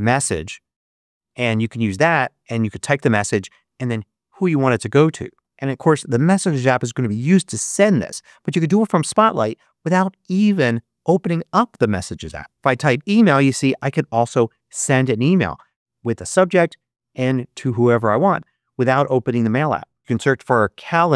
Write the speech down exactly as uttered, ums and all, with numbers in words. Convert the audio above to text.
message. And you can use that and you could type the message and then who you want it to go to. And of course, the Messages app is going to be used to send this, but you could do it from Spotlight without even opening up the Messages app. If I type email, you see I can also send an email with a subject and to whoever I want without opening the Mail app. You can search for a calendar